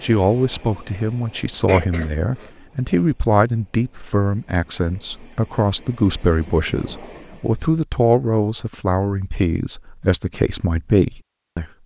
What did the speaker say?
She always spoke to him when she saw him there, and he replied in deep, firm accents across the gooseberry bushes, or through the tall rows of flowering peas, as the case might be.